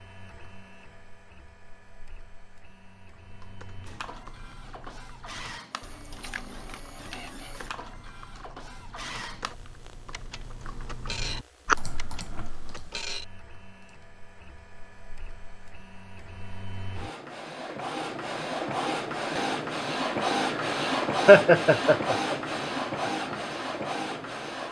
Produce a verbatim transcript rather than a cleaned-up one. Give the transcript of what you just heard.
(no speech)